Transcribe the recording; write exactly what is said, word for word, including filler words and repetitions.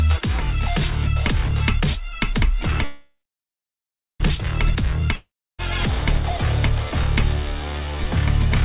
(no speech)